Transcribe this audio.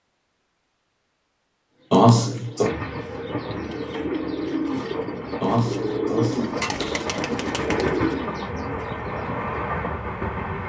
Nossa, nossa, nossa.